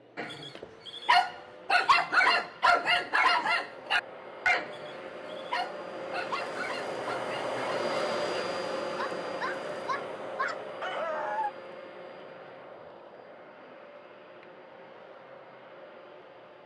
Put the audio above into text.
(no speech)